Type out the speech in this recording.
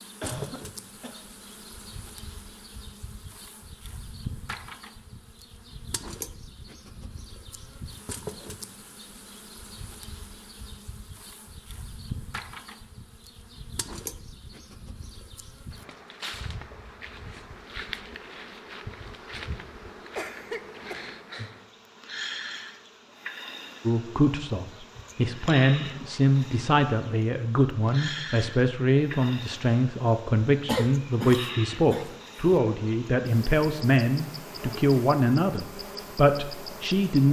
Kutuzov. His plan seemed decidedly a good one, especially from the strength of conviction with which he spoke, cruelty that impels men to kill one another. But she did